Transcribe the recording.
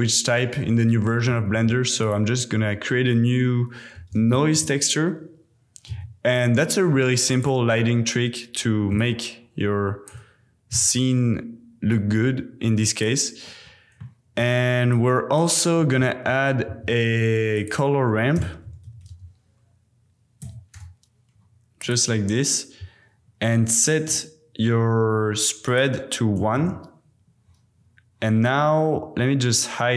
which type in the new version of Blender. So I'm just gonna create a new noise texture. And that's a really simple lighting trick to make your scene look good in this case. And we're also gonna add a color ramp, just like this, and set your spread to 1. And now let me just hide